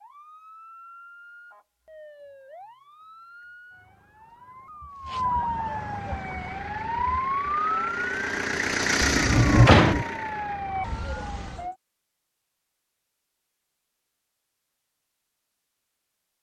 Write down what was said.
(no speech)